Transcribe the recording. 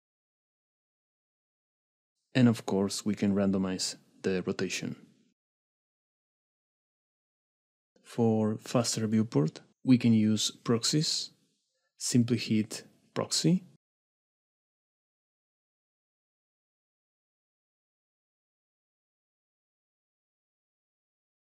And of course, we can randomize the rotation. For faster viewport, we can use proxies. Simply hit proxy.